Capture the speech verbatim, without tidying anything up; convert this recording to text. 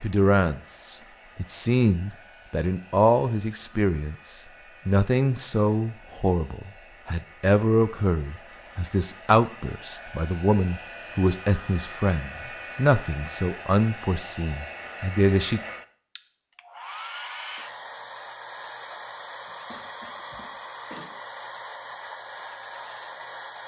To Durrance, it seemed that in all his experience, nothing so horrible had ever occurred as this outburst by the woman who was Ethne's friend. Nothing so unforeseen. Agregashi.